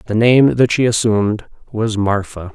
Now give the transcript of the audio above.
The name that she assumed was Marfa.